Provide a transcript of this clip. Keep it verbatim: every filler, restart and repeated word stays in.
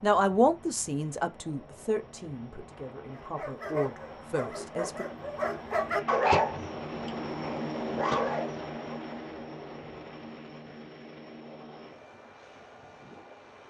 Now I want the scenes up to thirteen put together in proper order first, as for...